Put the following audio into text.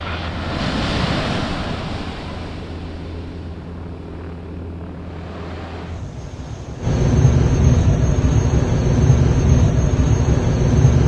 (no speech)